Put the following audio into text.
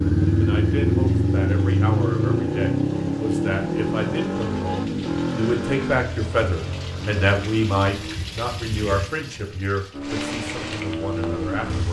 And I did hope that every hour of every day was that if I did come home, you would take back your feather, and that we might not renew our friendship here, but see something of one another afterwards.